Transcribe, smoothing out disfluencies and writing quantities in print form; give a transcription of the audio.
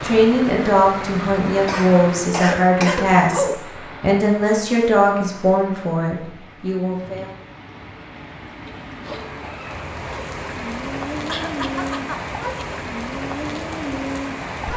Training a dog to hunt young wolves is a harder task, and unless your dog is born for it, you will fail.